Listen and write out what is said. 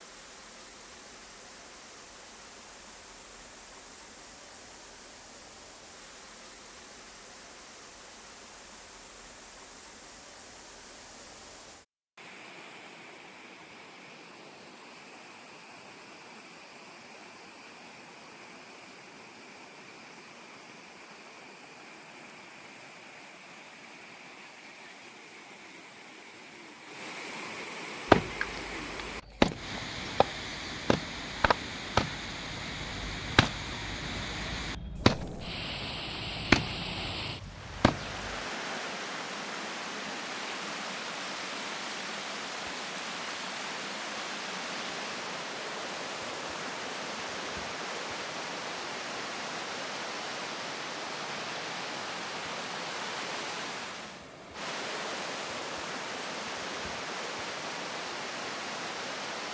(no speech)